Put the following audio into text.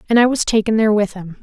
and I was taken there with him.